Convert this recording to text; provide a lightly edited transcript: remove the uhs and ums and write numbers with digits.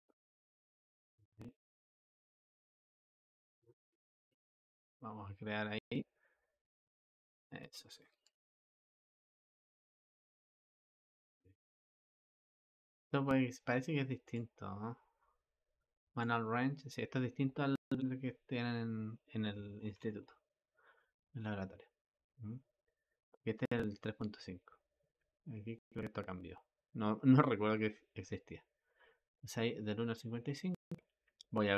Vamos a crear ahí. Eso sí. Esto parece que es distinto, ¿no? Manual range, sí, esto es distinto al que tienen en el instituto, en el laboratorio. Este es el 3.5. Aquí creo que esto cambió. No recuerdo que existía. Entonces ahí del 1 al 55 voy a